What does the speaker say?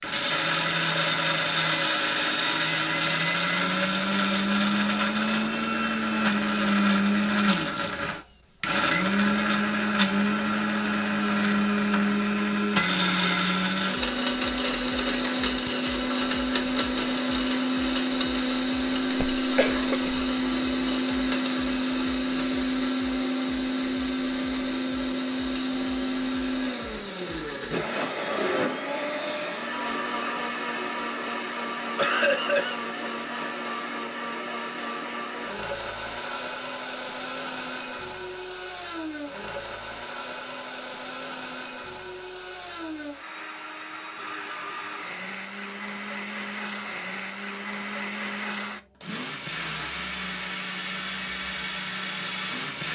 (no speech)